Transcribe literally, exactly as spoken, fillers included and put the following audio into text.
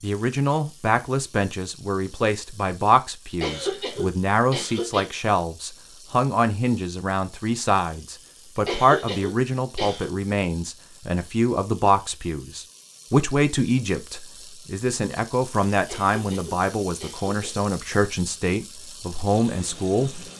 The original backless benches were replaced by box pews with narrow seats-like shelves hung on hinges around three sides, but part of the original pulpit remains and a few of the box pews. Which way to Egypt? Is this an echo from that time when the Bible was the cornerstone of church and state, of home and school?